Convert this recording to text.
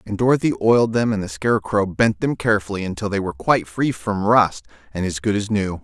and Dorothy oiled them, and the Scarecrow bent them carefully until they were quite free from rust and as good as new.